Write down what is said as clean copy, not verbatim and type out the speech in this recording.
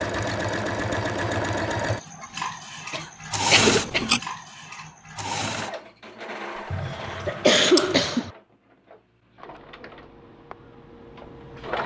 (no speech)